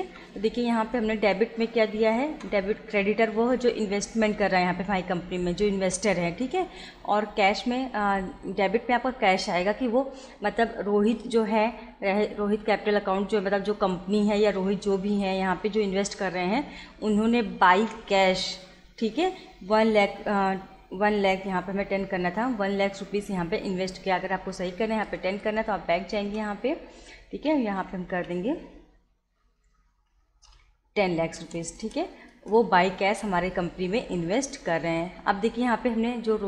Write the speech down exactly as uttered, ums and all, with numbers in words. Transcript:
देखिए यहाँ पे हमने डेबिट में क्या दिया है, डेबिट क्रेडिटर वो है जो इन्वेस्टमेंट कर रहा है यहाँ पे हमारी कंपनी में, जो इन्वेस्टर है, ठीक है। और कैश में डेबिट में आपका कैश आएगा कि वो मतलब रोहित जो है, रोहित कैपिटल अकाउंट जो मतलब जो कंपनी है या रोहित जो भी है यहाँ पे जो इन्वेस्ट कर रहे हैं उन्होंने बाई कैश, ठीक है, वन लाख वन लाख यहाँ पे हमें टेन करना था, वन लाख रुपीज़ यहाँ पे इन्वेस्ट किया। अगर आपको सही करना है यहाँ पे टेन करना है तो आप बैक जाएंगे यहाँ पे, ठीक है, यहाँ पे हम कर देंगे टेन लाख रुपीज़, ठीक है, वो बाई कैश हमारे कंपनी में इन्वेस्ट कर रहे हैं। अब देखिए यहाँ पे हमने जो